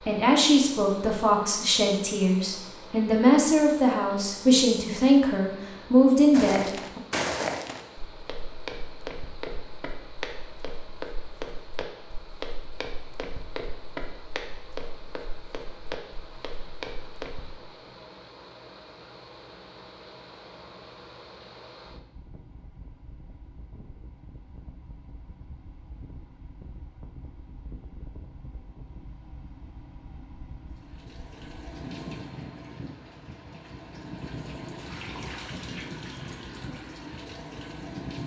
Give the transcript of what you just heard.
And as she spoke the fox shed tears, and the master of the house, wishing to thank her, moved in bed